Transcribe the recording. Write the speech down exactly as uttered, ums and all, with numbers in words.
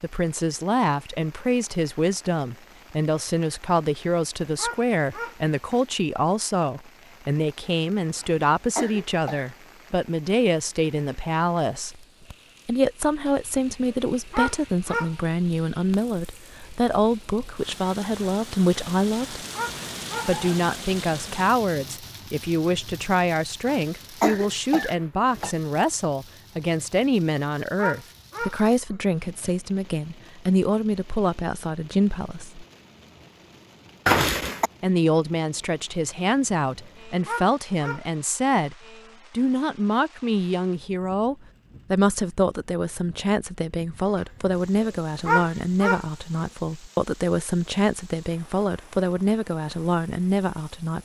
The princes laughed and praised his wisdom, and Alcinous called the heroes to the square, and the Colchi also, and they came and stood opposite each other. But Medea stayed in the palace. And yet somehow it seemed to me that it was better than something brand new and unmellowed, that old book which father had loved and which I loved. But do not think us cowards. If you wish to try our strength, we will shoot and box and wrestle against any men on earth. The craze for drink had seized him again, and he ordered me to pull up outside a gin palace. And the old man stretched his hands out and felt him and said, "Do not mock me, young hero." They must have thought that there was some chance of their being followed, for they would never go out alone, and never after nightfall. Thought that there was some chance of their being followed, for they would never go out alone, and never after nightfall.